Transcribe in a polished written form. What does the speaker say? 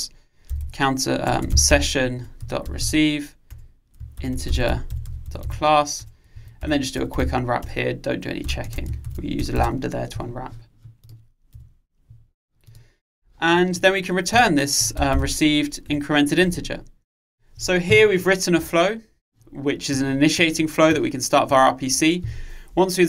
counter session.receive integer.class, and then just do a quick unwrap here. Don't do any checking. We use a lambda there to unwrap. And then we can return this received incremented integer. So here we've written a flow, which is an initiating flow that we can start via RPC. Once we've